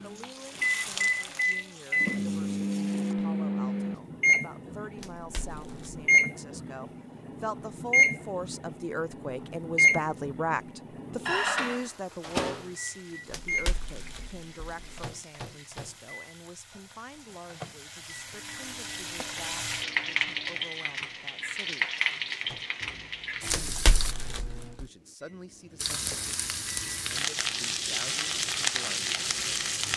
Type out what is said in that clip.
The Leland Stanford Junior University in Palo Alto, about 30 miles south of San Francisco, felt the full force of the earthquake and was badly wrecked. The first news that the world received of the earthquake came direct from San Francisco and was confined largely to descriptions of the disaster which had overwhelmed that city. We should suddenly see the sun and this 3,000 people.